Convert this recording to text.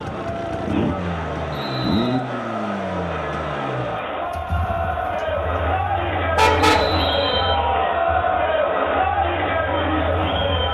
(no speech)